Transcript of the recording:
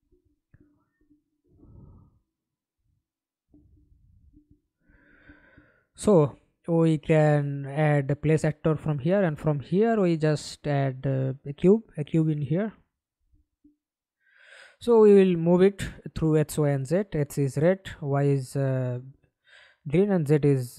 So we can add a place actor from here, and from here we just add a cube in here. So we will move it through X, Y and Z. X is red, Y is green, and Z is